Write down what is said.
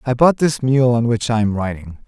I bought this mule on which I am riding.